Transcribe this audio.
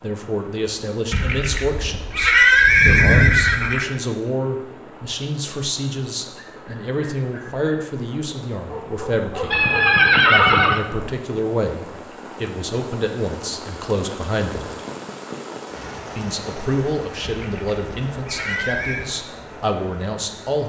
Therefore, they established immense workshops, their arms, munitions of war, machines for sieges, and everything required for the use of the army were fabricated, locking in a particular way. It was opened at once and closed behind them. Means approval of shedding the blood of infants and captives, I will renounce all